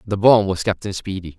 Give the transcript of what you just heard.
The bomb was Captain Speedy.